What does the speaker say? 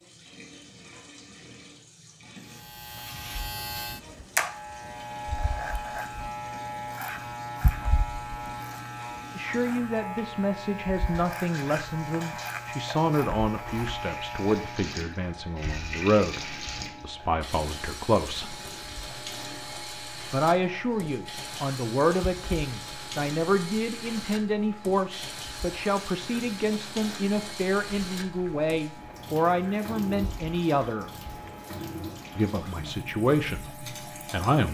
Assure you that this message has nothing lessened them? She sauntered on a few steps toward the figure advancing along the road. The spy followed her close. But I assure you, on the word of a king, I never did intend any force, but shall proceed against them in a fair and legal way, for I never meant any other. Give up my situation, and I am